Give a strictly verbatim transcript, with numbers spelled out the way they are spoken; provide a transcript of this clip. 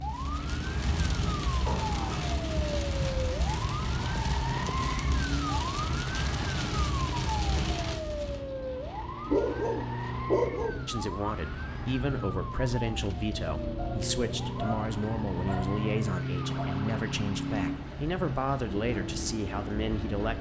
It wanted, even over presidential veto. He switched to Mars Normal when he was a liaison agent and never changed back. He never bothered later to see how the men he'd elected